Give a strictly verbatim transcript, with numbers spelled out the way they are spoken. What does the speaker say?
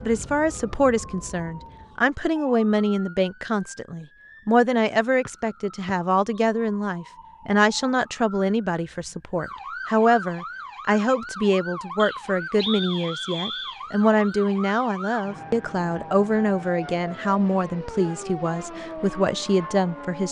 But as far as support is concerned, I'm putting away money in the bank constantly, more than I ever expected to have altogether in life, and I shall not trouble anybody for support. However, I hope to be able to work for a good many years yet, and what I'm doing now I love. Cloud over and over again how more than pleased he was with what she had done for his